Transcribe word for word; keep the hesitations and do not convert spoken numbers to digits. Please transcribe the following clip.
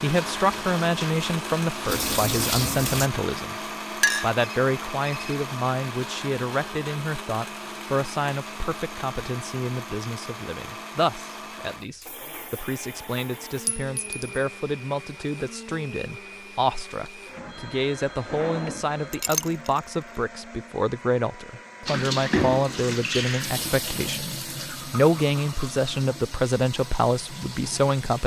He had struck her imagination from the first by his unsentimentalism, by that very quietude of mind which she had erected in her thought for a sign of perfect competency in the business of living. Thus, at least, the priest explained its disappearance to the barefooted multitude that streamed in, awestruck, to gaze at the hole in the side of the ugly box of bricks before the great altar. Plunder might fall at their legitimate expectations. No gang in possession of the presidential palace would be so incompetent